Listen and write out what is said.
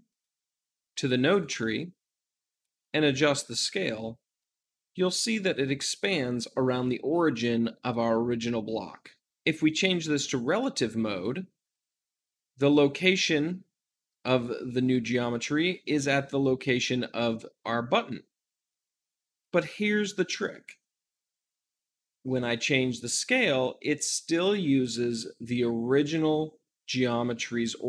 to the node tree and adjust the scale, you'll see that it expands around the origin of our original block. If we change this to relative mode, the location of the new geometry is at the location of our button. But here's the trick. When I change the scale, it still uses the original geometry's